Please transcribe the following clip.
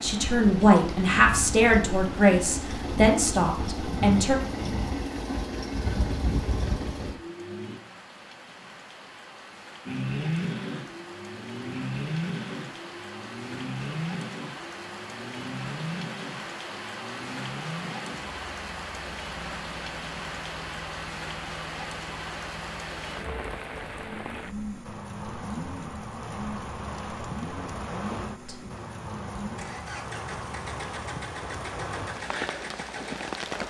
She turned white and half stared toward Grace, then stopped and turned.